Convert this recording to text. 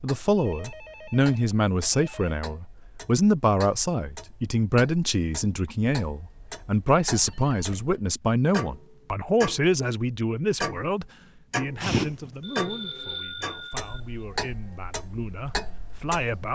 The follower, knowing his man was safe for an hour, was in the bar outside, eating bread and cheese and drinking ale, and Bryce's surprise was witnessed by no one. On horses, as we do in this world, the inhabitants of the moon, for we now found we were in Madame Luna, fly about